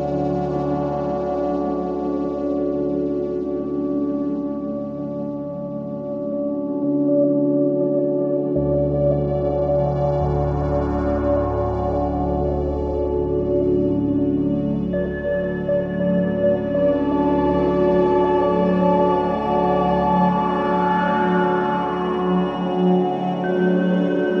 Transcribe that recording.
(no speech)